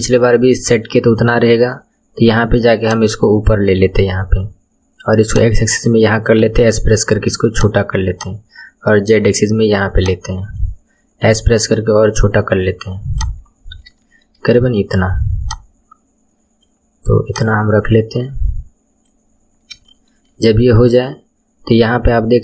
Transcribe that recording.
पिछले बार भी सेट किए तो उतना रहेगा। तो यहाँ पे जाके हम इसको ऊपर ले लेते हैं यहाँ पे, और इसको एक्स एक्सिस में यहाँ कर लेते हैं, एस प्रेस करके इसको छोटा कर लेते हैं, और जेड एक्सिस में यहाँ पे लेते हैं, एस प्रेस करके और छोटा कर लेते हैं करीबन इतना। तो इतना हम रख लेते हैं। जब ये हो जाए तो यहाँ पे आप देख